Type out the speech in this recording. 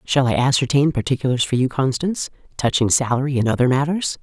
Shall I ascertain particulars for you, Constance, touching salary and other matters?